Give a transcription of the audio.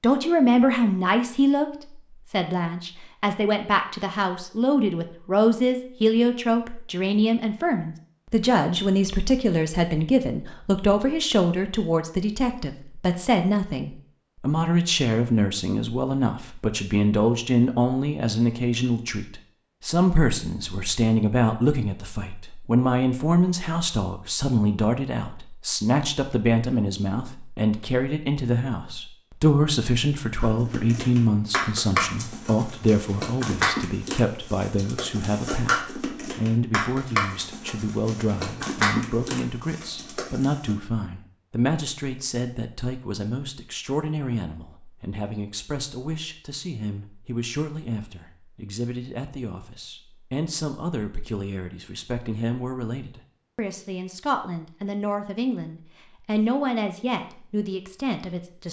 "Don't you remember how nice he looked?" said Blanche, as they went back to the house loaded with roses, heliotrope, geranium, and ferns. The Judge, when these particulars had been given, looked over his shoulder towards the detective, but said nothing. "A moderate share of nursing is well enough, but should be indulged in only as an occasional treat. Some persons were standing about looking at the fight, when my informant's house dog suddenly darted out, snatched up the bantam in his mouth, and carried it into the house. Door sufficient for 12 or 18 months' consumption ought therefore always to be kept by those who have a pet, and before used should be well dried and broken into grits, but not too fine." The magistrate said that Tyke was a most extraordinary animal, and having expressed a wish to see him, he was shortly after exhibited at the office, and some other peculiarities respecting him were related. In Scotland and the north of England, and no one as yet knew the extent of its